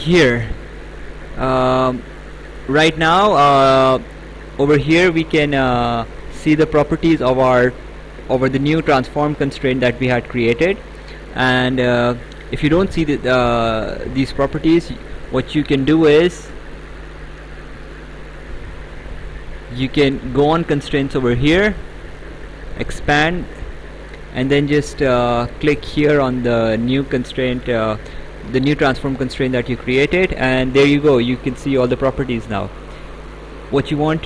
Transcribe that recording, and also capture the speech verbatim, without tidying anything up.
here. Um, right now, uh, over here we can uh, see the properties of our over the new transform constraint that we had created. And uh, if you don't see the, uh, these properties, what you can do is you can go on constraints over here, expand, and then just uh, click here on the new constraint, uh, the new transform constraint that you created, and there you go, you can see all the properties now. What you want